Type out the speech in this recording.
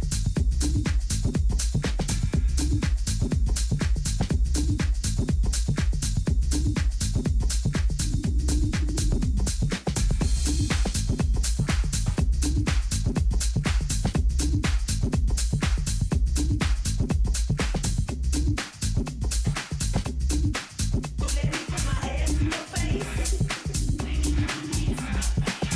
(no speech)